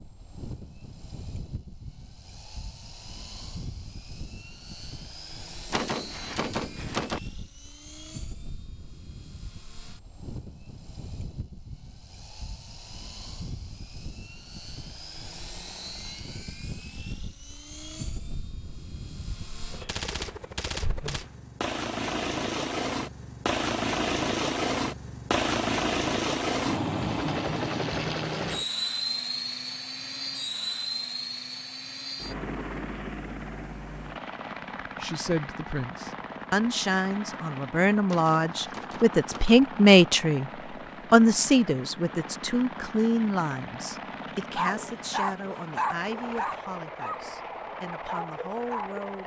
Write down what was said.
she said to the prince. "The sun shines on Laburnum Lodge with its pink May tree, on the cedars with its 2 clean limes. It casts its shadow on the ivy of Hollyhouse, and upon the whole road